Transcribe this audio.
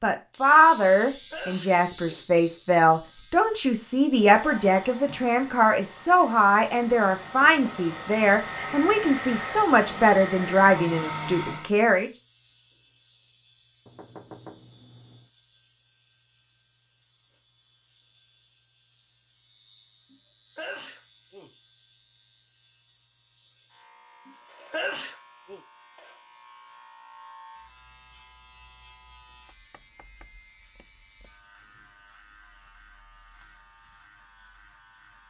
But, Father, and Jasper's face fell, don't you see the upper deck of the tramcar is so high and there are fine seats there, and we can see so much better than driving in a stupid carriage?